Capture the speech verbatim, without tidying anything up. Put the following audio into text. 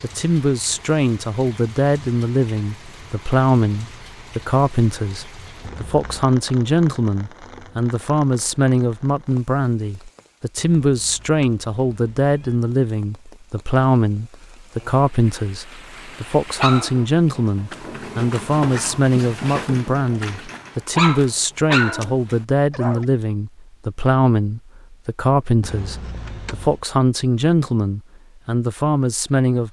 The timbers strain to hold the dead and the living, the ploughmen, the carpenters, the fox-hunting gentlemen, and the farmers smelling of mutton brandy. The timbers strain to hold the dead and the living, the ploughmen, the carpenters, the fox-hunting gentlemen, and the farmers smelling of mutton brandy. The timbers strain to hold the dead and the living, the ploughmen, the carpenters, the fox-hunting gentlemen, and the farmers smelling of